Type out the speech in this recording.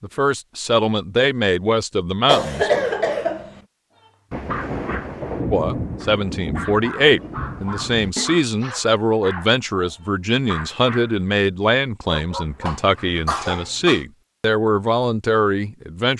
the first settlement they made west of the mountains was 1748. In the same season, several adventurous Virginians hunted and made land claims in Kentucky and Tennessee. There were voluntary adventurers